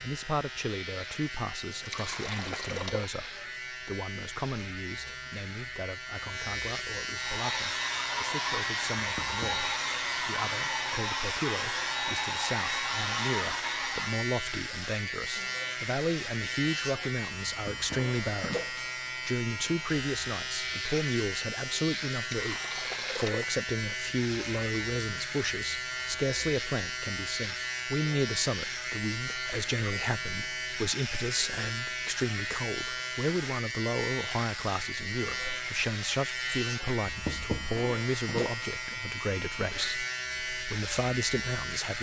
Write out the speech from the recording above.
In this part of Chile there are two passes across the Andes to Mendoza, the one most commonly used, namely that of Aconcagua or Uspallata, is situated somewhere to the north. The other, called the Portillo, is to the south and nearer, but more lofty and dangerous. The valley and the huge Rocky Mountains are extremely barren. During the 2 previous nights, the poor mules had absolutely nothing to eat, for, excepting a few low resinous bushes, scarcely a plant can be seen. When near the summit, the wind, as generally happened, was impetuous and extremely cold. Where would one of the lower or higher classes in Europe have shown such feeling politeness to a poor and miserable object of a degraded race, when the far distant mountains have